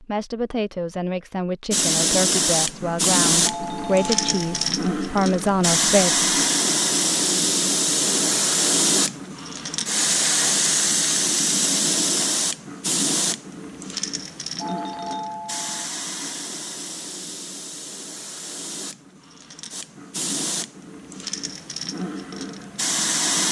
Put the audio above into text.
Mash the potatoes and mix them with chicken or turkey breast well ground, grated cheese, Parmesan or Swiss.